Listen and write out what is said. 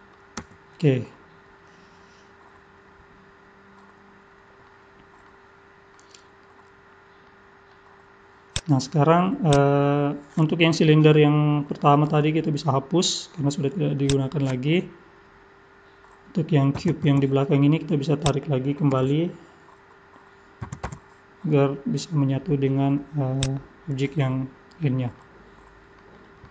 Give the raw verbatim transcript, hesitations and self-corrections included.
Okay. Nah sekarang eh, untuk yang silinder yang pertama tadi kita bisa hapus karena sudah tidak digunakan lagi. Untuk yang cube yang di belakang ini kita bisa tarik lagi kembali agar bisa menyatu dengan eh, objek yang lainnya.